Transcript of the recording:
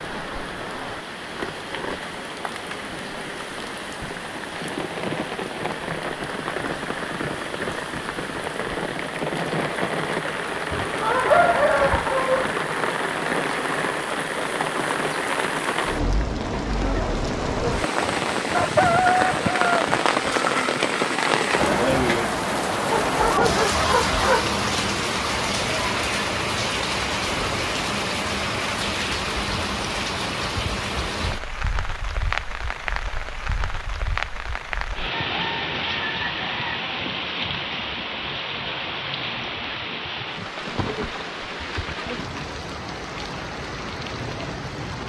(no speech)